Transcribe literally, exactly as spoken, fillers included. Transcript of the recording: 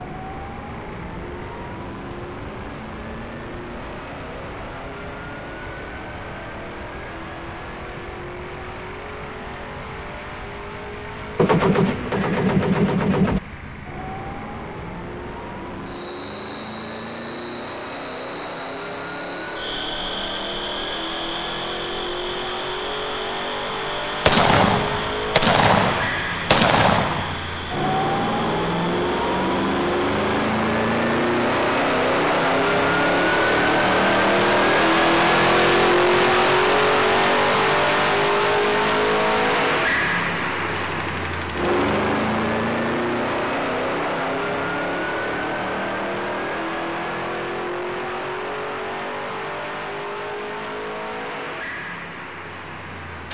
(no speech)